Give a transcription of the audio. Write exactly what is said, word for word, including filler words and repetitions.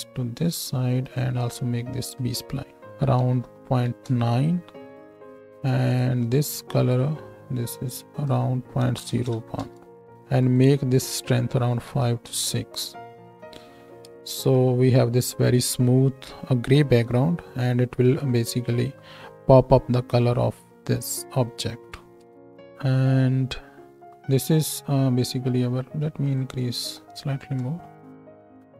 to this side and also make this B-spline around zero point nine, and this color, this is around zero point zero one, and make this strength around five to six. So we have this very smooth a gray background, and it will basically pop up the color of this object. And this is uh, basically our, let me increase slightly more.